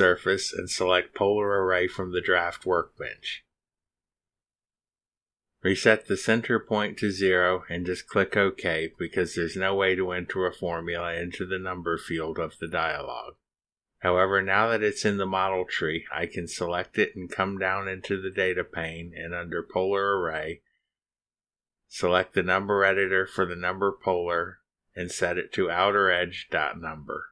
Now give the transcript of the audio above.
surface and select Polar Array from the draft workbench. Reset the center point to 0 and just click OK because there's no way to enter a formula into the number field of the dialog. However, now that it's in the model tree, I can select it and come down into the data pane and under Polar Array, select the number editor for the number polar and set it to outer edge.number.